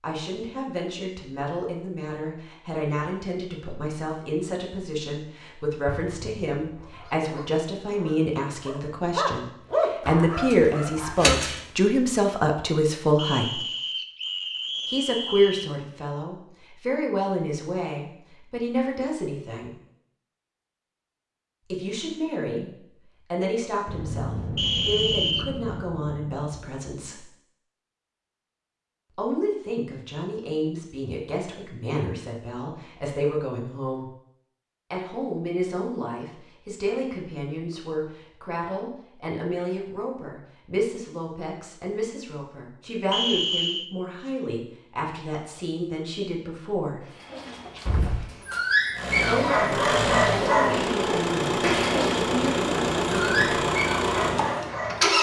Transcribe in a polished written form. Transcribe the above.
I shouldn't have ventured to meddle in the matter had I not intended to put myself in such a position with reference to him as would justify me in asking the question. And the peer, as he spoke, drew himself up to his full height. He's a queer sort of fellow, very well in his way, but he never does anything. If you should marry, and then he stopped himself, feeling that he could not go on in Belle's presence. Only think of Johnny Ames being at Guestwick Manor, said Belle, as they were going home. At home, in his own life, his daily companions were Cradle and Amelia Roper, Mrs. Lopex and Mrs. Roper. She valued him more highly after that scene than she did before.